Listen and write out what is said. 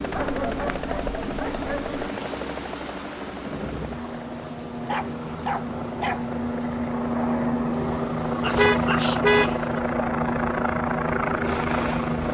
(no speech)